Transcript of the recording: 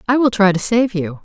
I will try to save you.